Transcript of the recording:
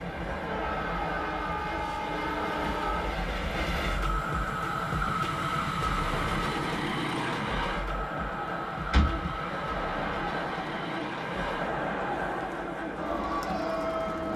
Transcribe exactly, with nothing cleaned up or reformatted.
(no speech)